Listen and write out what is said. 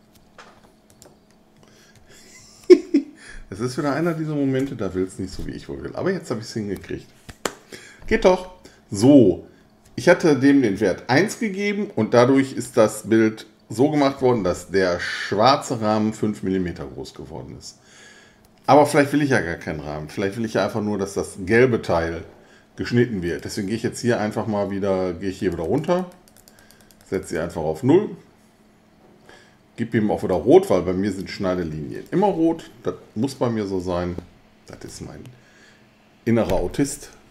Es ist wieder einer dieser Momente, da will es nicht so, wie ich wohl will. Aber jetzt habe ich es hingekriegt. Geht doch. So, ich hatte dem den Wert 1 gegeben und dadurch ist das Bild so gemacht worden, dass der schwarze Rahmen 5 mm groß geworden ist. Aber vielleicht will ich ja gar keinen Rahmen. Vielleicht will ich ja einfach nur, dass das gelbe Teil geschnitten wird. Deswegen gehe ich jetzt hier einfach mal wieder, wieder runter, setze sie einfach auf 0, gebe ihm auch wieder rot, weil bei mir sind Schneidelinien immer rot. Das muss bei mir so sein. Das ist mein innerer Autist.